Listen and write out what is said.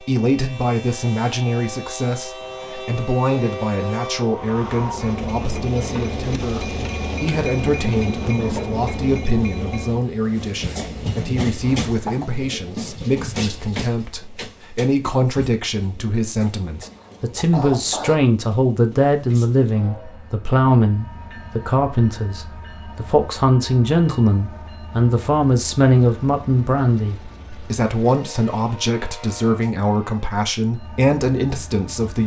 Elated by this imaginary success, and blinded by a natural arrogance and obstinacy of temper, he had entertained the most lofty opinion of his own erudition, and he received with impatience, mixed with contempt, any contradiction to his sentiments. The timbers strain to hold the dead and the living, the ploughmen, the carpenters, the fox-hunting gentlemen, and the farmers smelling of mutton brandy, is at once an object deserving our compassion, and an instance of the